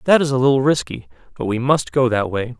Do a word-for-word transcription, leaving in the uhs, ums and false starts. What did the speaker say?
That is a little risky, but we must go that way.